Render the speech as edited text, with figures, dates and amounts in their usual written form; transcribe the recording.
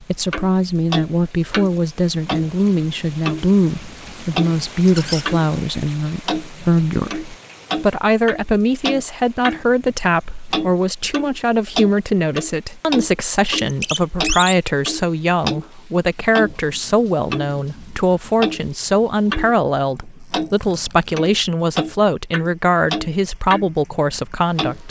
It surprised me that what before was desert and gloomy should now bloom with the most beautiful flowers in verdure. But either Epimetheus had not heard the tap, or was too much out of humor to notice it. On the succession of a proprietor so young, with a character so well known, to a fortune so unparalleled, little speculation was afloat in regard to his probable course of conduct.